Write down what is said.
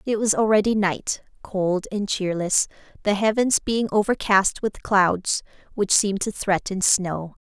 It was already night, cold and cheerless, the heavens being overcast with clouds, which seemed to threaten snow.